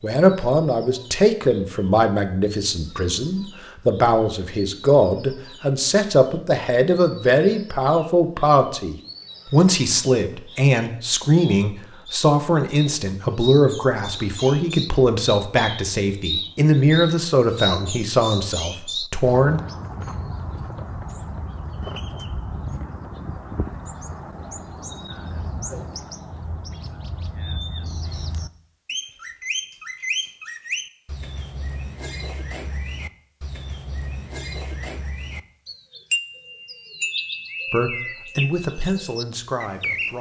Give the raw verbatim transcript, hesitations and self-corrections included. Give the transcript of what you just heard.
Whereupon I was taken from my magnificent prison, the bowels of his god, and set up at the head of a very powerful party. Once he slipped, and, screaming, saw for an instant a blur of grass before he could pull himself back to safety. In the mirror of the soda fountain he saw himself, torn, and with a pencil inscribed